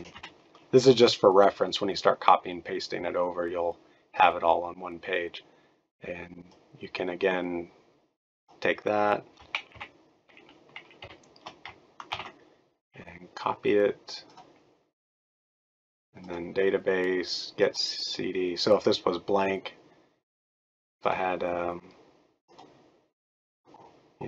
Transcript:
This is just for reference. When you start copying and pasting it over, you'll have it all on one page. And you can again take that and copy it, and then database, get CD. So if this was blank, if I had